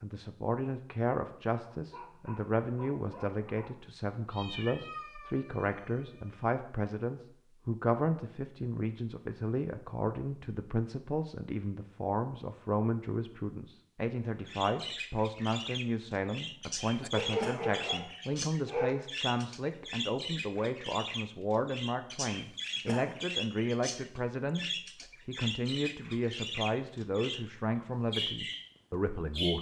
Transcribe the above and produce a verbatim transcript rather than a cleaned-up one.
and the subordinate care of justice and the revenue was delegated to seven consulars, three correctors, and five presidents, who governed the fifteen regions of Italy according to the principles and even the forms of Roman jurisprudence. eighteen thirty-five, Postmaster in New Salem, appointed by President Jackson. Lincoln displaced Sam Slick and opened the way to Artemus Ward and Mark Twain. Elected and re-elected President, he continued to be a surprise to those who shrank from levity. The rippling water